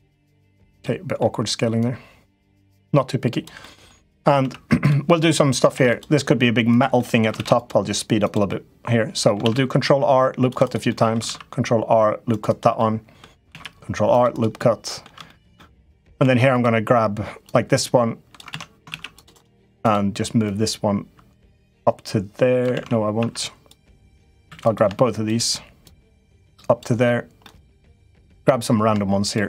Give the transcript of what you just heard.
Okay, a bit awkward scaling there. Not too picky. And we'll do some stuff here. This could be a big metal thing at the top. I'll just speed up a little bit here. So we'll do Control R, loop cut a few times. Control R, loop cut that one. Control R, loop cut. And then here I'm going to grab like this one and just move this one up to there. No, I won't. I'll grab both of these up to there. Grab some random ones here.